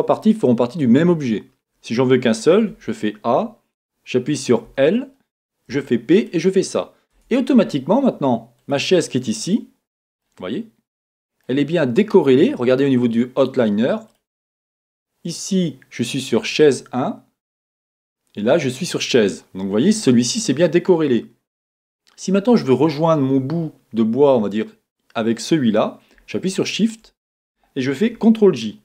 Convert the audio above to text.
parties feront partie du même objet. Si j'en veux qu'un seul, je fais A, j'appuie sur L, je fais P et je fais ça. Et automatiquement maintenant, ma chaise qui est ici, vous voyez, elle est bien décorrélée. Regardez au niveau du outliner. Ici, je suis sur chaise 1. Et là, je suis sur chaise. Donc vous voyez, celui-ci, c'est bien décorrélé. Si maintenant je veux rejoindre mon bout de bois, on va dire, avec celui-là, j'appuie sur Shift et je fais CTRL-J.